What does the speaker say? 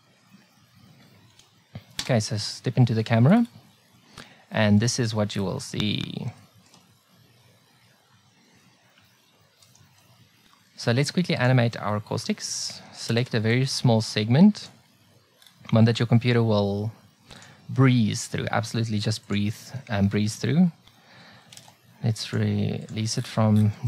Okay, so step into the camera, and this is what you will see. So let's quickly animate our caustics. Select a very small segment, one that your computer will breeze through, absolutely just breathe through. Let's release it from